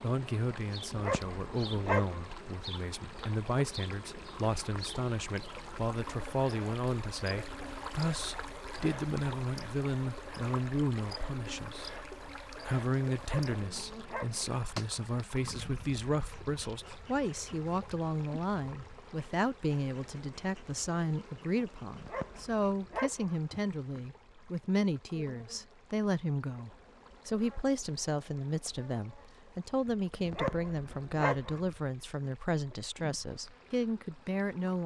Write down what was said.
Don Quixote and Sancho were overwhelmed with amazement, and the bystanders lost in astonishment, while the Trifaldi went on to say, "Thus did the benevolent villain Malambruno punish us, covering the tenderness and softness of our faces with these rough bristles." Twice he walked along the line without being able to detect the sign agreed upon, so, kissing him tenderly, with many tears, they let him go. So he placed himself in the midst of them, and told them he came to bring them from God a deliverance from their present distresses. The king could bear it no